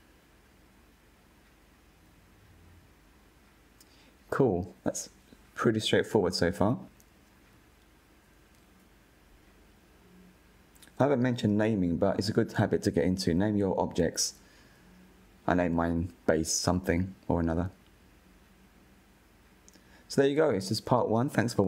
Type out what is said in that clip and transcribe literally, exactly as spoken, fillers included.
Cool, that's pretty straightforward so far. I haven't mentioned naming, but it's a good habit to get into. Name your objects. I name mine base something or another. So there you go, it's just part one. Thanks for watching.